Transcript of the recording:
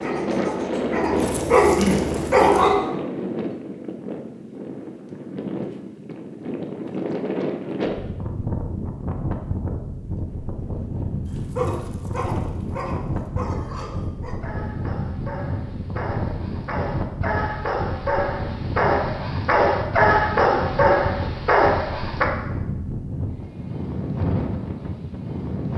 (no speech)